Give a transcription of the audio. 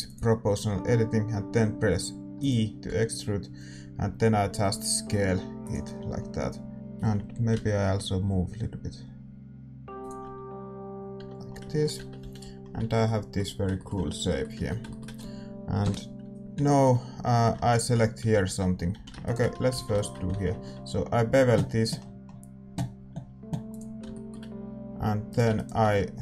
proportional editing, and then press E to extrude, and then I just scale it like that. And maybe I also move a little bit like this, and I have this very cool shape here. And now I select here something. Okay, let's first do here. So I bevel this, and then I